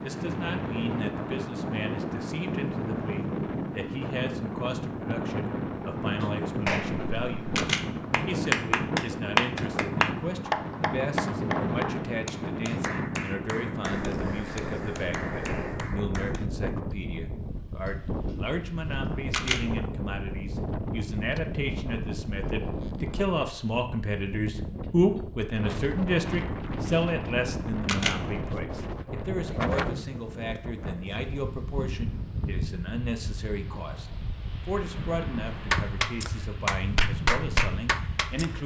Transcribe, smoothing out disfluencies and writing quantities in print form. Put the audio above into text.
This does not mean that the businessman is deceived into the belief that he has some cost of production a final explanation of value. He simply is not interested in the question. The Basses are much attached to dancing and are very fond of the music of the bagpipe. New American Encyclopedia. Large monopolies dealing in commodities use an adaptation of this method to kill off small competitors who, within a certain district, sell at less than the monopoly price. If there is more of a single factor than the ideal proportion, it is an unnecessary cost. Ford is broad enough to cover cases of buying as well as selling and include